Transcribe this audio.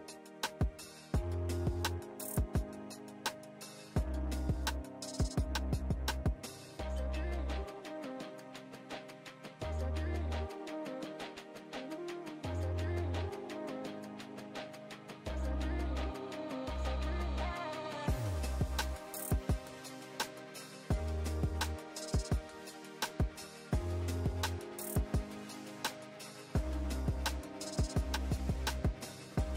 (no speech)